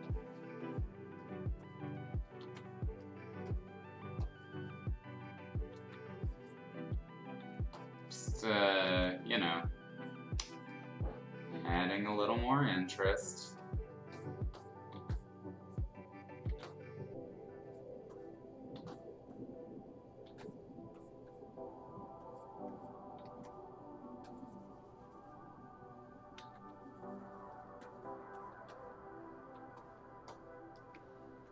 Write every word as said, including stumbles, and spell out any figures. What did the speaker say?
Just, uh, you know, adding a little more interest.